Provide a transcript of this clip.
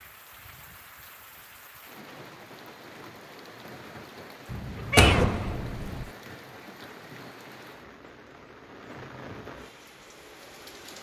(no speech)